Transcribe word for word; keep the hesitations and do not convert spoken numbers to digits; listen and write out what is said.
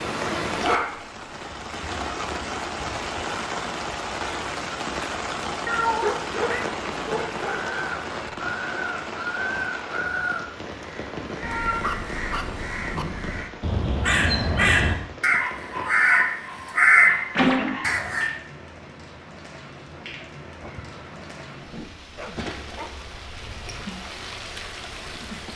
(no speech)